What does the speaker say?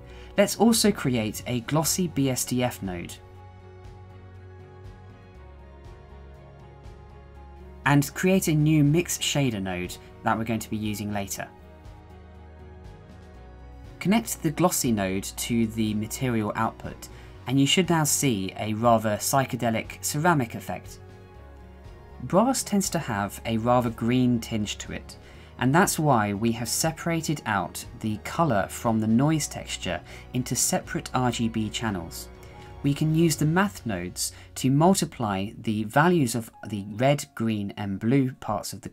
Let's also create a glossy BSDF node and create a new mix shader node that we're going to be using later. Connect the glossy node to the material output and you should now see a rather psychedelic ceramic effect. Brass tends to have a rather green tinge to it, and that's why we have separated out the colour from the noise texture into separate RGB channels. We can use the math nodes to multiply the values of the red, green and blue parts of the